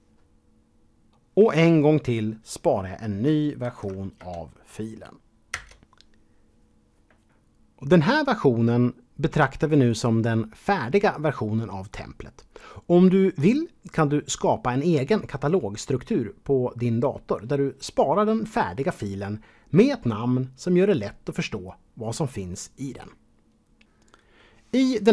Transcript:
Och en gång till sparar jag en ny version av filen. Och den här versionen betraktar vi nu som den färdiga versionen av templet. Om du vill kan du skapa en egen katalogstruktur på din dator där du sparar den färdiga filen med ett namn som gör det lätt att förstå vad som finns i den.